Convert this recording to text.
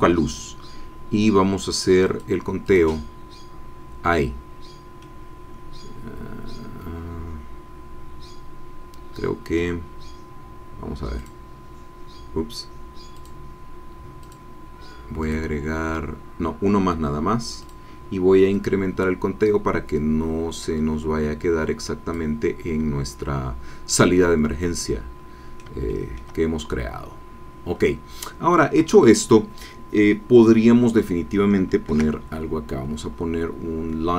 luz. Y vamos a hacer el conteo ahí. Creo que... vamos a ver. Ups. Voy a agregar... no, uno más nada más. Y voy a incrementar el conteo para que no se nos vaya a quedar exactamente en nuestra salida de emergencia que hemos creado. Ok, ahora hecho esto, podríamos definitivamente poner algo acá. Vamos a poner un